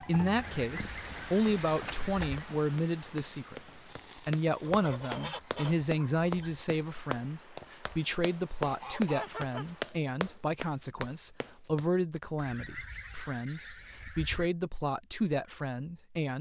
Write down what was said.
In that case, only about 20 were admitted to the secret, and yet one of them, in his anxiety to save a friend, betrayed the plot to that friend, and, by consequence, averted the calamity. Friend betrayed the plot to that friend, and